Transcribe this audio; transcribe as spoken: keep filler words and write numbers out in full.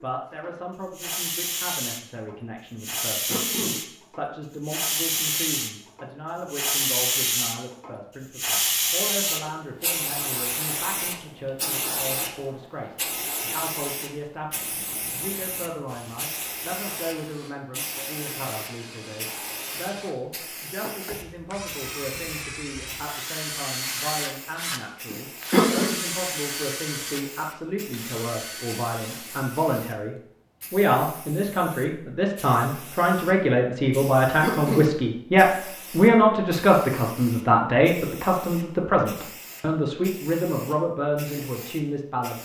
But there are some propositions which have a necessary connection with the first principle, such as demonstrable conclusions, a denial of which involves the denial of the first principle. Or there's the land reform manual back into the church for disgrace. The household to be established. As we go further on in life, let us go with the remembrance that we have had our bleaker days. Therefore, just as it is impossible for a thing to be at the same time violent and natural, so it is impossible for a thing to be absolutely coerced or violent and voluntary, we are, in this country, at this time, trying to regulate this evil by a tax on whisky. Yet, we are not to discuss the customs of that day, but the customs of the present. And the sweet rhythm of Robert Burns into a tuneless ballad.